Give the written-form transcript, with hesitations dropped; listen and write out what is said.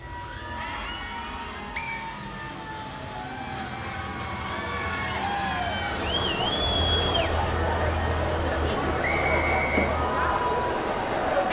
(no speech)